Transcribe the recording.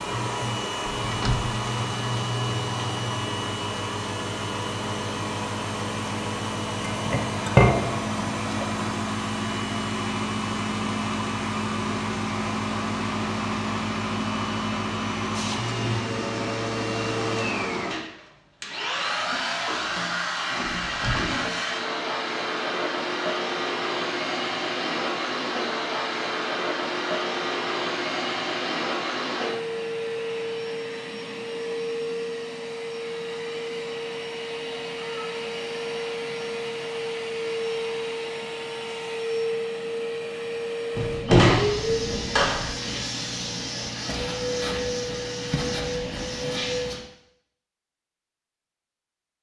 (no speech)